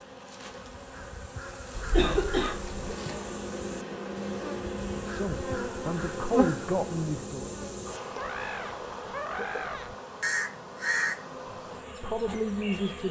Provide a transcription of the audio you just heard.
Sorry, the cold got me this morning. Probably uses to